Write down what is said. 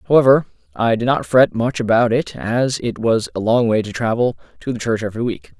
However, I did not fret much about it, as it was a long way to travel to the church every week.